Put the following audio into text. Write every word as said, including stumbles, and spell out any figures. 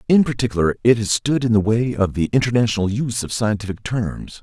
In particular, it has stood in the way of the international use of scientific terms.